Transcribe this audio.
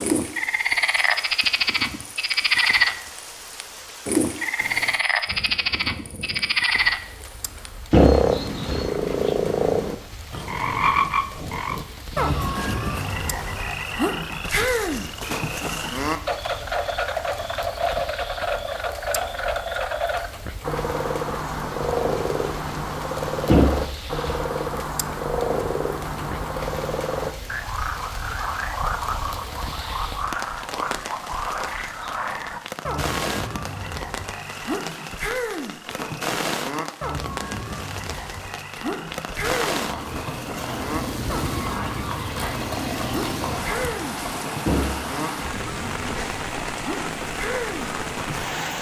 (no speech)